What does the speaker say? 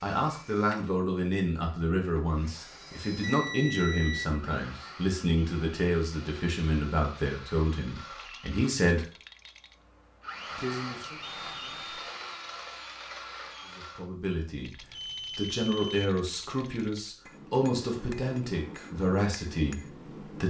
I asked the landlord of an inn up the river once if it did not injure him sometimes, listening to the tales that the fishermen about there told him. And he said, "There's a probability, the general air of scrupulous, almost of pedantic veracity